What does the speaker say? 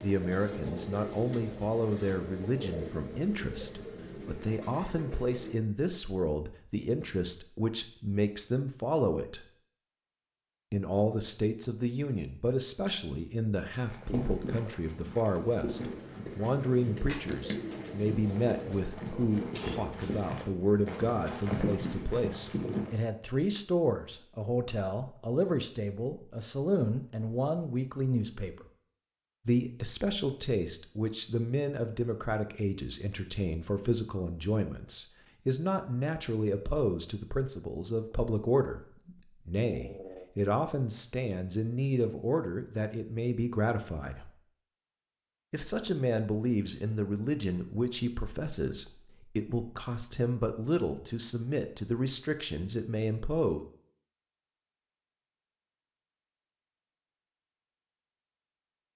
The Americans not only follow their religion from interest, but they often place in this world the interest which makes them follow it. In all the states of the Union, but especially in the half-peopled country of the Far West, wandering preachers may be met with who hawk about the Word of God from place to place. It had 3 stores, a hotel, a livery stable, a saloon, and 1 weekly newspaper. The especial taste which the men of democratic ages entertain for physical enjoyments is not naturally opposed to the principles of public order. Nay, it often stands in need of order that it may be gratified. If such a man believes in the religion which he professes, it will cost him but little to submit to the restrictions it may impose.